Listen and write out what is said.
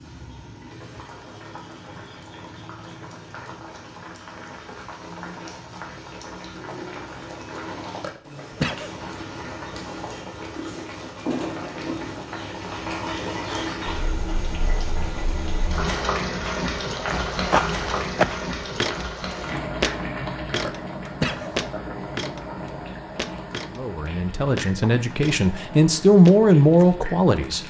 Intelligence and education instill more and moral qualities.